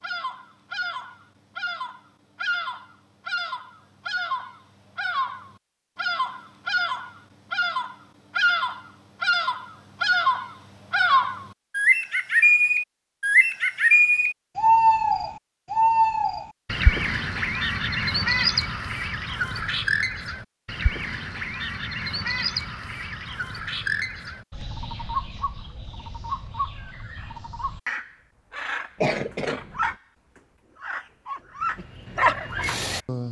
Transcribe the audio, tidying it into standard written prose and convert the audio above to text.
(no speech)